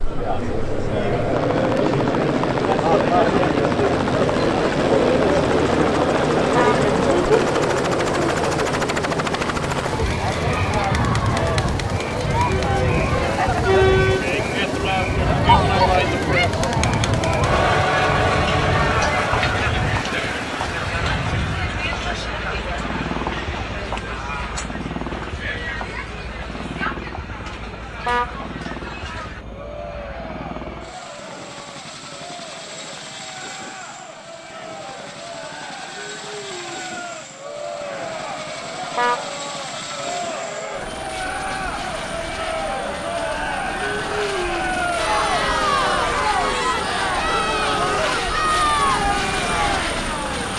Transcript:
(no speech)